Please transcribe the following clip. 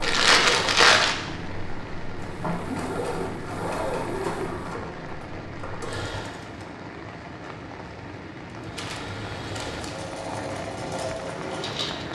(no speech)